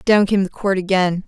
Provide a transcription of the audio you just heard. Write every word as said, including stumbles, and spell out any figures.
Down came the cord again.